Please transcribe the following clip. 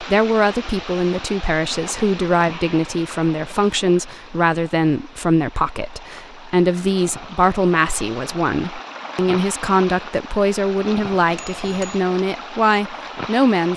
There were other people in the two parishes who derived dignity from their functions rather than from their pocket, and of these, Bartle Massey was one. In his conduct that Poyser wouldn't have liked if he had known it, why, no man